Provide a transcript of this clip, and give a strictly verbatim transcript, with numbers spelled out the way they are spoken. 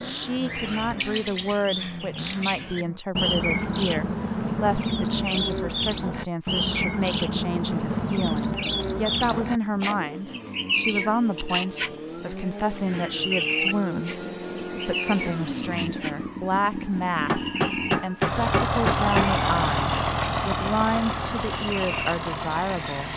She could not breathe a word which might be interpreted as fear, lest the change of her circumstances should make a change in his feeling. Yet that was in her mind. She was on the point of confessing that she had swooned, but something restrained her. Black masks and spectacles round the eyes, with lines to the ears, are desirable,